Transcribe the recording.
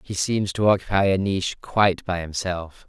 He seems to occupy a niche quite by himself.